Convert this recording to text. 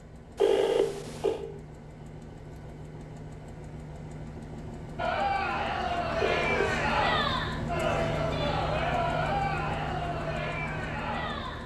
(no speech)